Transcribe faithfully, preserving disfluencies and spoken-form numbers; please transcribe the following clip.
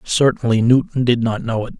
Certainly Newton did not know it.